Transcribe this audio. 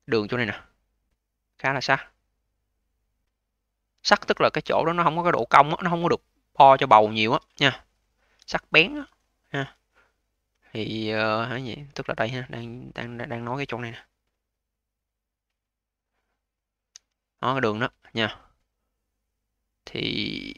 đường chỗ này nè, khá là sắc. Sắc tức là cái chỗ đó nó không có cái độ cong á, nó không có được bo cho bầu nhiều á nha, sắc bén á ha. Thì gì? Tức là đây ha, đang nói cái chỗ này nè, đó cái đường đó nha. Thì